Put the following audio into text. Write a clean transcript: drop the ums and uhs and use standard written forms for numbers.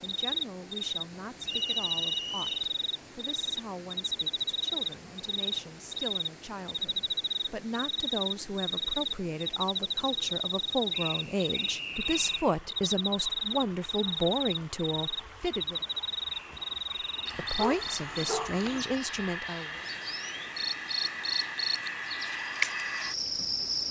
In general, we shall not speak at all of ought, for this is how one speaks to children and to nations still in their childhood, but not to those who have appropriated all the culture of a full-grown age. But this foot is a most wonderful boring tool, fitted with the points of this strange instrument are